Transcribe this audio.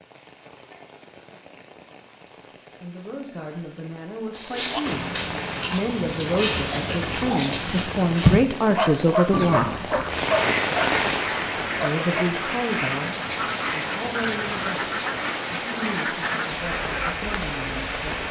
And the rose garden of the manor was quite huge. Many of the roses that were pruned to form great arches over the walks. There was a big corridor, and all running in the back, the two mules who had the horses before my mother walked